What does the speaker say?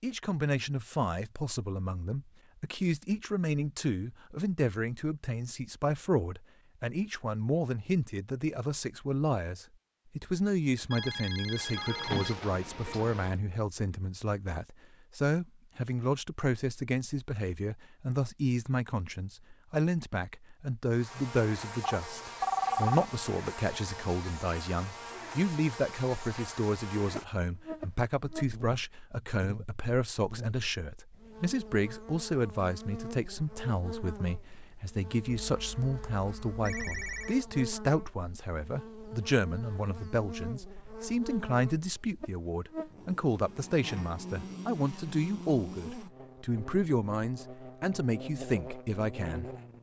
each combination of 5 possible among them, accused each remaining 2 of endeavouring to obtain seats by fraud, and each one more than hinted that the other 6 were liars. It was no use my defending the sacred cause of rights before a man who held sentiments like that, so, having lodged a protest against his behaviour and thus eased my conscience, I leant back and dozed the doze of the just. Well, not the sort that catches a cold and dies young. You leave that cooperative stores of yours at home and pack up a toothbrush, a comb, a pair of socks and a shirt. Mrs. Briggs also advised me to take some towels with me, as they give you such small towels to wipe on. These 2 stout ones, however, the German and one of the Belgians, seemed inclined to dispute the award, and called up the station master. I want to do you all good, to improve your minds, and to make you think if I can.